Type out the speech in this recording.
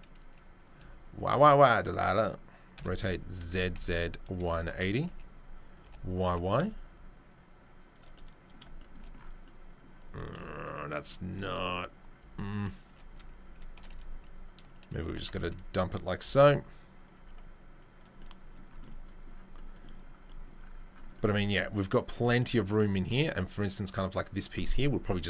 Y的来了 ，rotate ZZ 180 YY。That's not. Maybe we're just gonna dump it like so. But I mean, yeah, we've got plenty of room in here, and for instance, kind of like this piece here, we'll probably just